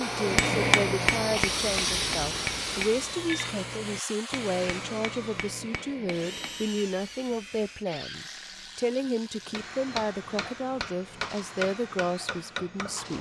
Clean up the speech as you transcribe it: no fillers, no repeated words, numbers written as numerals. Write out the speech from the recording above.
said they required a change of felt. The rest of his cattle he sent away in charge of a Basotho herd who knew nothing of their plans, telling him to keep them by the Crocodile Drift as though the grass was good and sweet.